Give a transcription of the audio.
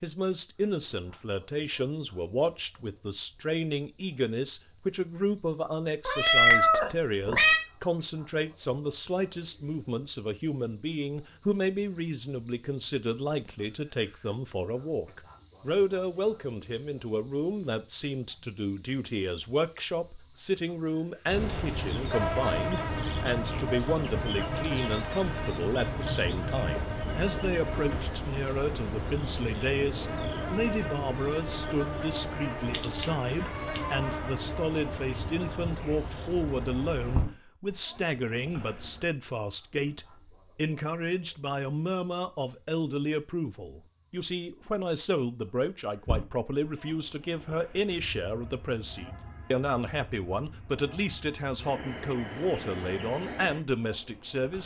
His most innocent flirtations were watched with the straining eagerness which a group of unexercised terriers concentrates on the slightest movements of a human being who may be reasonably considered likely to take them for a walk. Rhoda welcomed him into a room that seemed to do duty as workshop, sitting room, and kitchen combined, and to be wonderfully clean and comfortable at the same time. As they approached nearer to the princely dais, Lady Barbara stood discreetly aside, and the stolid-faced infant walked forward alone, with staggering but steadfast gait, encouraged by a murmur of elderly approval. You see, when I sold the brooch I quite properly refused to give her any share of the proceeds. An unhappy one, but at least it has hot and cold water laid on, and domestic service